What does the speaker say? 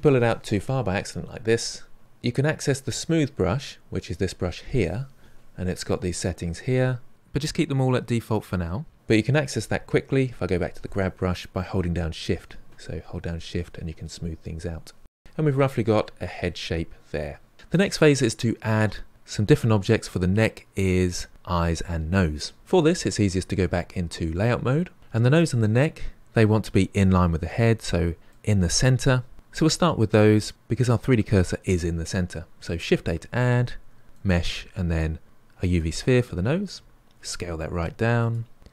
Pull it out too far by accident like this, you can access the smooth brush, which is this brush here, and it's got these settings here, but just keep them all at default for now. But you can access that quickly, if I go back to the grab brush, by holding down Shift. So hold down Shift and you can smooth things out. And we've roughly got a head shape there. The next phase is to add some different objects for the neck, ears, eyes and nose. For this, it's easiest to go back into layout mode, and the nose and the neck, they want to be in line with the head, so in the center. So we'll start with those because our 3D cursor is in the center. So Shift A to add, mesh, and then a UV sphere for the nose. Scale that right down.